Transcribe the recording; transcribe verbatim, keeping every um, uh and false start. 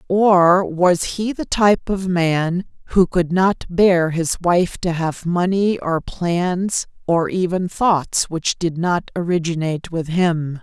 Or was he the type of man who could not bear his wife to have money or plans or even thoughts which did not originate with him?